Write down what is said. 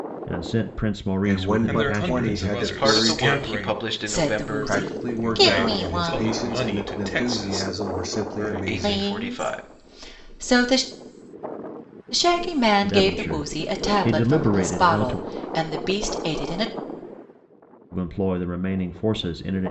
and sent Prince Maurice with the passengers. As part of the work he published in November, practically worked out his patience and enthusiasm were simply amazing. 1845. So the Shaggy Man gave the Woozy a tablet from his bottle, and the beast ate it in a... to employ the remaining forces in an